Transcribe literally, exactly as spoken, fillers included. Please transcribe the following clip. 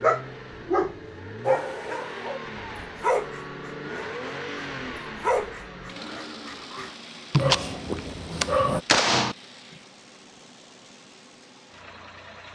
(no speech)